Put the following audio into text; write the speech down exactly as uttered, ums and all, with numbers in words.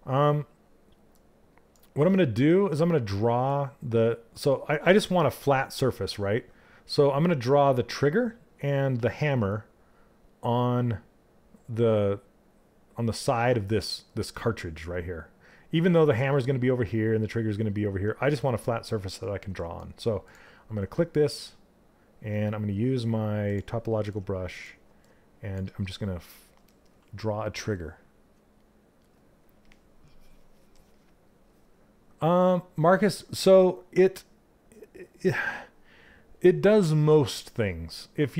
Um, what I'm going to do is I'm going to draw the, so I, I just want a flat surface, right? So I'm going to draw the trigger and the hammer on the, on the side of this, this cartridge right here. Even though the hammer is going to be over here and the trigger is going to be over here, I just want a flat surface that I can draw on. So I'm going to click this and I'm going to use my topological brush and I'm just going to draw a trigger. Um, Marcus, so it, it, it does most things. If